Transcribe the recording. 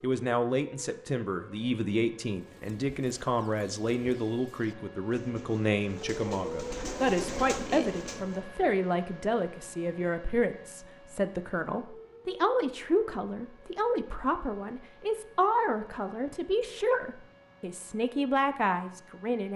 It was now late in September, the eve of the 18th, and Dick and his comrades lay near the little creek with the rhythmical name Chickamauga. "That is quite evident from the fairy-like delicacy of your appearance," said the colonel. "The only true color, the only proper one, is our color, to be sure." His snaky black eyes grinning